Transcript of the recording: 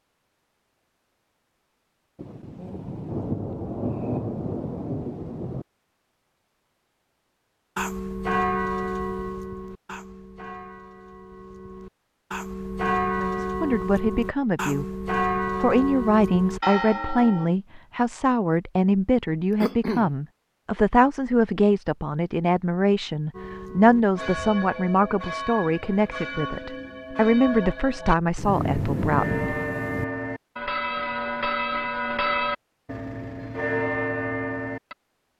Wondered what had become of you, for in your writings I read plainly how soured and embittered you had become. Of the thousands who have gazed upon it in admiration, none knows the somewhat remarkable story connected with it. I remembered the first time I saw Ethel Broughton.